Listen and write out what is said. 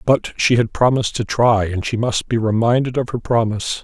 But she had promised to try, and she must be reminded of her promise.